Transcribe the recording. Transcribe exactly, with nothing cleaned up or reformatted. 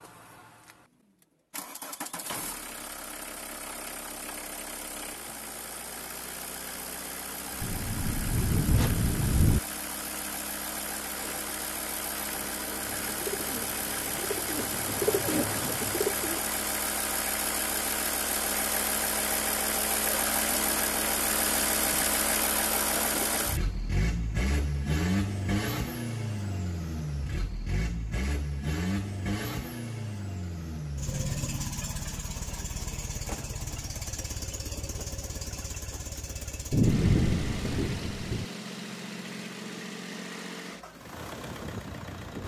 (no speech)